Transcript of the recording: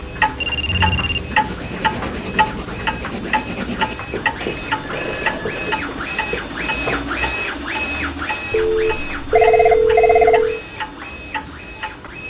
(no speech)